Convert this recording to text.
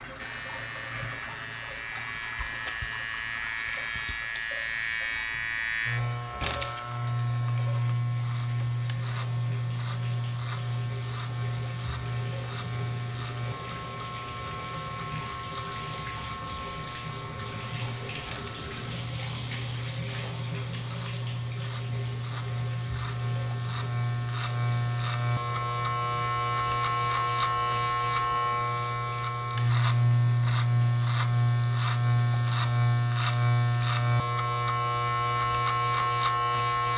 (no speech)